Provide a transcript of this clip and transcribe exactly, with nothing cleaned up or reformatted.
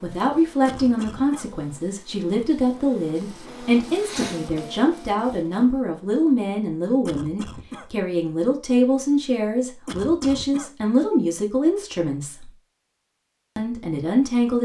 Without reflecting on the consequences, she lifted up the lid, and instantly there jumped out a number of little men and little women, carrying little tables and chairs, little dishes, and little musical instruments. And it untangled